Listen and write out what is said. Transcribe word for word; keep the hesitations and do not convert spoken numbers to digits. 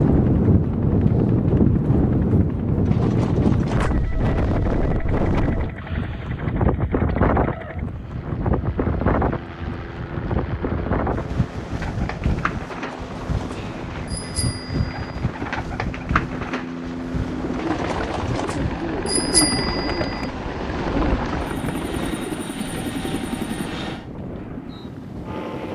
(no speech)